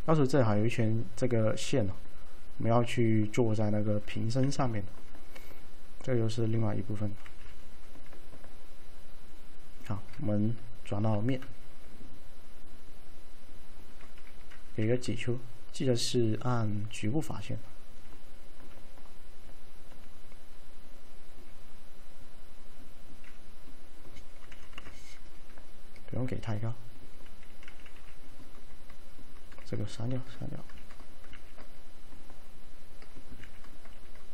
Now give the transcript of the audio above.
到时这还有一圈这个线哦，我们要去做在那个瓶身上面的，这又是另外一部分。好，我们转到面，有一个挤出，记得是按局部发线。不用给太高，这个删掉。